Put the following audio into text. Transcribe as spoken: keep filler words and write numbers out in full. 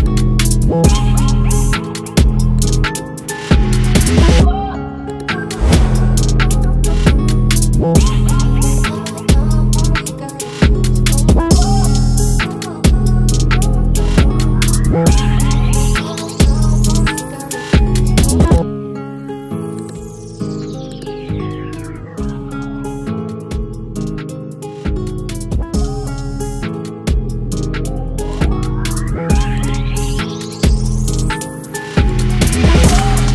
(no speech)